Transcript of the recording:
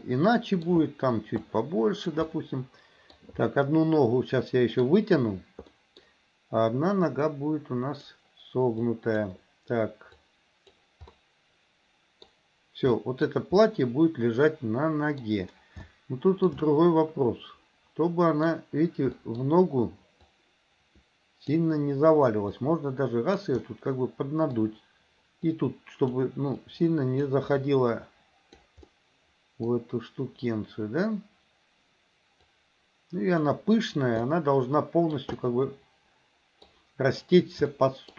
иначе будет, там чуть побольше, допустим. Так, одну ногу сейчас я еще вытяну, а одна нога будет у нас согнутая. Так. Все, вот это платье будет лежать на ноге. Но тут другой вопрос. Чтобы она, видите, в ногу сильно не заваливалась. Можно даже раз ее тут как бы поднадуть. И тут, чтобы сильно не заходила в эту штукенцию, да? И она пышная, она должна полностью как бы растечься под